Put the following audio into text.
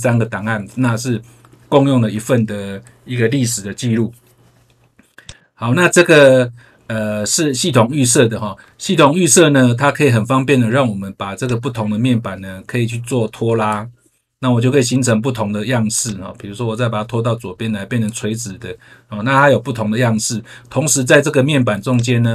3个档案，那是共用的一份的一个历史的记录。好，那这个是系统预设的哈。系统预设呢，它可以很方便的让我们把这个不同的面板呢，可以去做拖拉，那我就可以形成不同的样式哈。比如说我再把它拖到左边来，变成垂直的哦，那它有不同的样式。同时在这个面板中间呢，